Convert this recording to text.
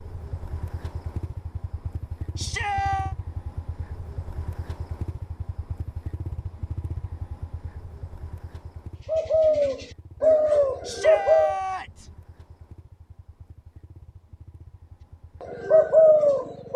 (no speech)